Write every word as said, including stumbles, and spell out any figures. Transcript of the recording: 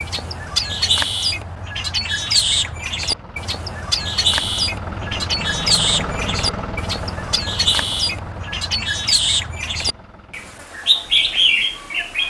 (no speech)